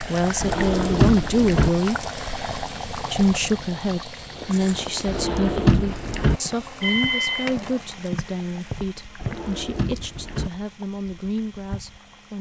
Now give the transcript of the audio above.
"Well," said Hale, "you won't do it, will you?" June shook her head, and then she said significantly, "That soft wind is very good to those dangling feet," and she itched to have them on the green grass once more.